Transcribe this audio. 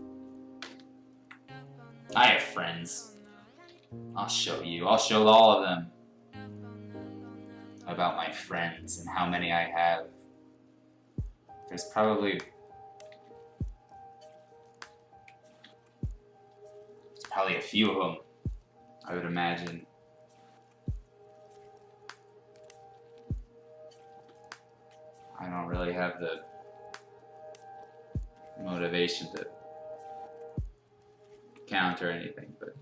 I have friends. I'll show you. I'll show all of them about my friends and how many I have. There's probably a few of them, I would imagine. I don't really have the motivation to count or anything, but